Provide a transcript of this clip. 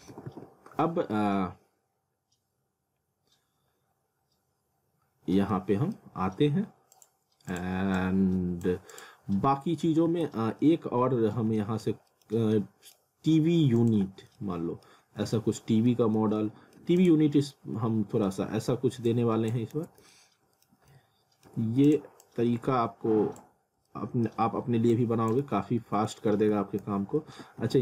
अब यहाँ पे हम आते हैं एंड बाकी चीज़ों में एक और हम यहाँ से टीवी यूनिट, मान लो ऐसा कुछ टीवी का मॉडल, टीवी यूनिट हम थोड़ा सा ऐसा कुछ देने वाले हैं इस बार। ये तरीका आपको आप अपने लिए भी बनाओगे, काफ़ी फास्ट कर देगा आपके काम को। अच्छा,